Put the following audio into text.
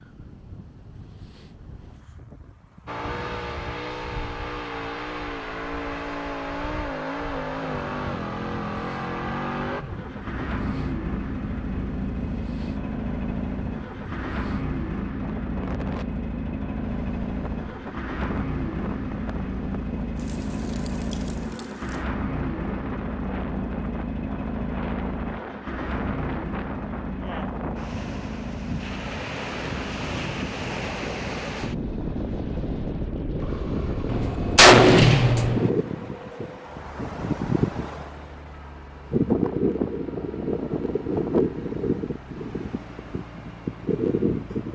(no speech)